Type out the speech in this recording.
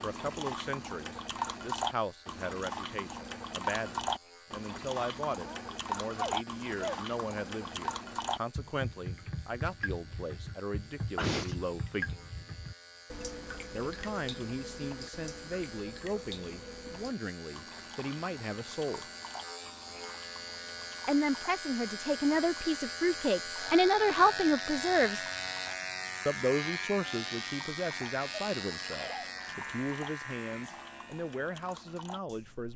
For a couple of centuries, this house has had a reputation, a bad one, and until I bought it, for more than 80 years, no one had lived here. Consequently, I got the old place at a ridiculously low figure. There were times when he seemed to sense vaguely, gropingly, wonderingly, that he might have a soul. And then pressing her to take another piece of fruitcake and another helping of preserves. Up those resources which he possesses outside of himself, the tools of his hands, and the warehouses of knowledge for his